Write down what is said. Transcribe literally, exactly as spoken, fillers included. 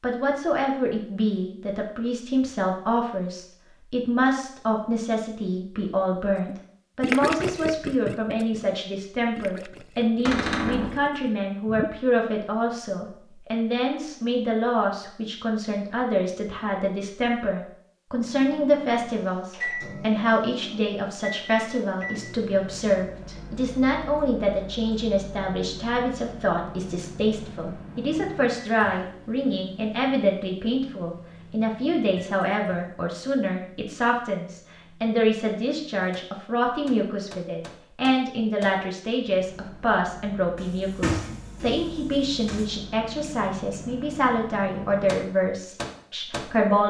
But whatsoever it be that a priest himself offers, it must of necessity be all burnt. But Moses was pure from any such distemper, and lived with countrymen who were pure of it also, and thence made the laws which concerned others that had the distemper, concerning the festivals, and how each day of such festival is to be observed. It is not only that a change in established habits of thought is distasteful. It is at first dry, ringing, and evidently painful. In a few days, however, or sooner, it softens, and there is a discharge of rotty mucus with it, and, in the latter stages, of pus and ropey mucus. The inhibition which it exercises may be salutary or the reverse. Carbolic